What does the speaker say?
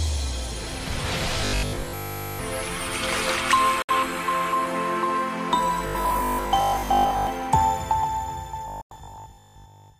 (no speech)